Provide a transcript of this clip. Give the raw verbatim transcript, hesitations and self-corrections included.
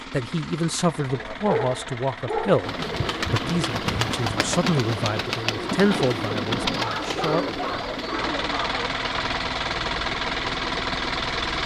that he even suffered the poor horse to walk uphill, but these apprehensions were suddenly revived again with tenfold violence by a sharp